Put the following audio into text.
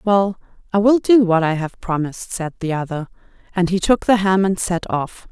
"Well, I will do what I have promised," said the other, and he took the ham and set off.